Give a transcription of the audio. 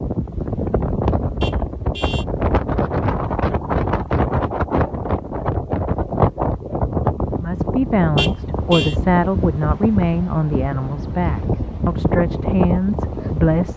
Must be balanced, or the saddle would not remain on the animal's back. Outstretched hands bless